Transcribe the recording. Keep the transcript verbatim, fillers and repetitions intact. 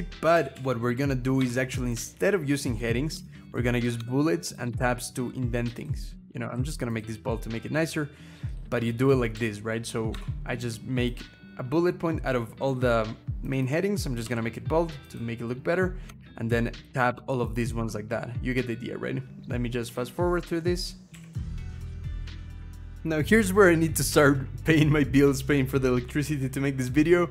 But what we're gonna do is actually, instead of using headings, we're gonna use bullets and tabs to indent things. You know, I'm just gonna make this bold to make it nicer, but you do it like this, right? So I just make a bullet point out of all the main headings. I'm just gonna make it bold to make it look better, and then tab all of these ones like that. You get the idea, right? Let me just fast forward through this. Now here's where I need to start paying my bills, paying for the electricity to make this video.